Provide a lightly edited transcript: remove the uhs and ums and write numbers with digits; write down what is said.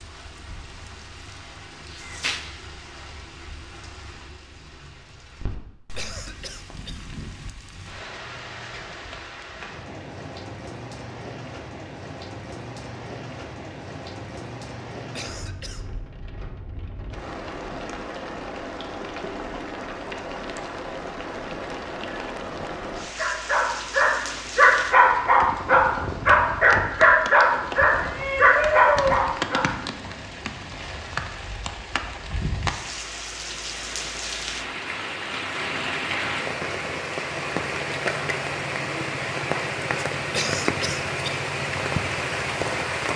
(no speech)